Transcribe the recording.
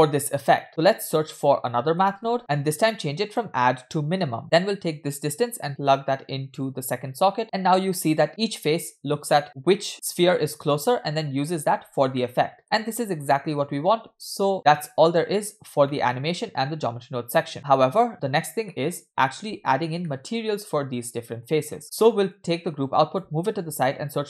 for this effect. So let's search for another math node and this time change it from add to minimum. Then we'll take this distance and plug that into the second socket. And now you see that each face looks at which sphere is closer and then uses that for the effect. And this is exactly what we want. So that's all there is for the animation and the geometry node section. However, the next thing is actually adding in materials for these different faces. So we'll take the group output, move it to the side and search